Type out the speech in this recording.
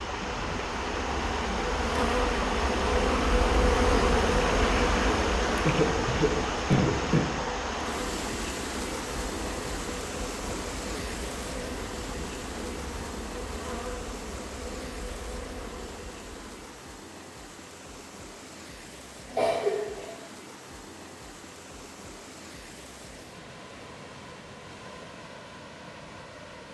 (no speech)